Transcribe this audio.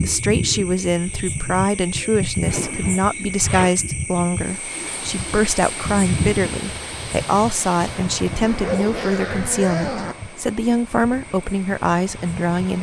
The strait she was in through pride and shrewishness could not be disguised longer. She burst out crying bitterly. They all saw it, and she attempted no further concealment, said the young farmer, opening her eyes and drawing in